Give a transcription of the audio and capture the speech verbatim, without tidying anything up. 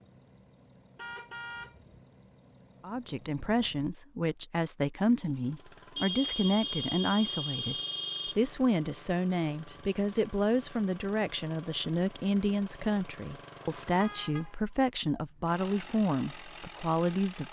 Object impressions, which, as they come to me, are disconnected and isolated. This wind is so named because it blows from the direction of the Chinook Indians' country. Statue, perfection of bodily form, the qualities of